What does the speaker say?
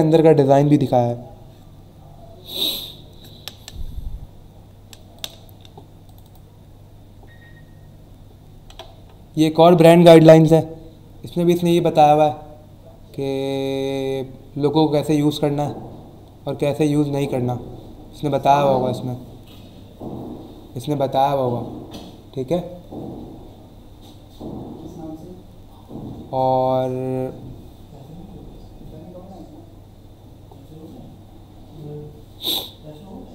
अंदर का डिज़ाइन भी दिखाया है। ये एक और ब्रांड गाइडलाइंस है, इसमें भी इसने ये बताया हुआ है कि लोगों को कैसे यूज़ करना है और कैसे यूज़ नहीं करना, इसने बताया हुआ होगा, इसने बताया हुआ होगा, ठीक है। और